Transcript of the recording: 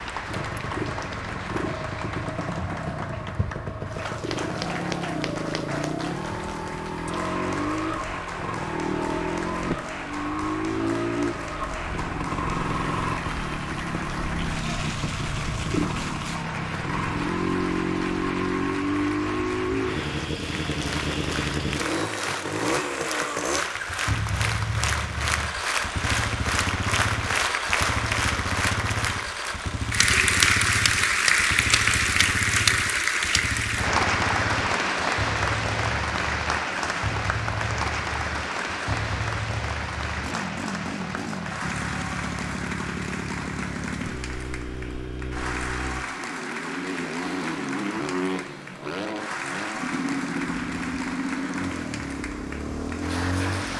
(no speech)